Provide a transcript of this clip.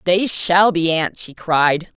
"They shall be, aunt," she cried.